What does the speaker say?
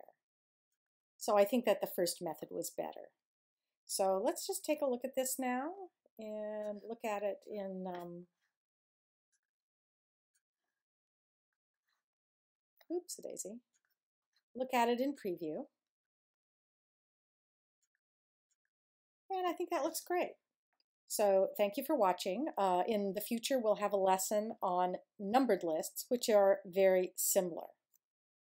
So I think that the first method was better. So let's just take a look at this now and look at it in oops-a-daisy. Look at it in preview. And I think that looks great. So thank you for watching. In the future, we'll have a lesson on numbered lists, which are very similar.